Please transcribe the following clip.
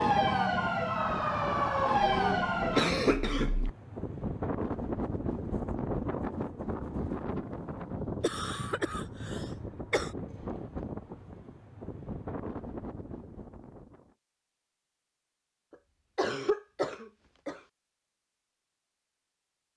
(no speech)